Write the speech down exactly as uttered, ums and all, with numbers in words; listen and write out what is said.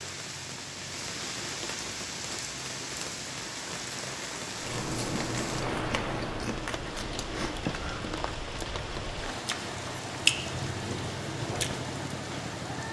(no speech)